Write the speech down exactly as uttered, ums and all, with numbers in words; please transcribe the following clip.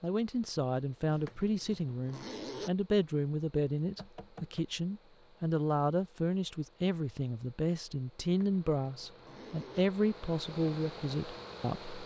They went inside and found a pretty sitting room, and a bedroom with a bed in it, a kitchen, and a larder furnished with everything of the best in tin and brass, and every possible requisite up.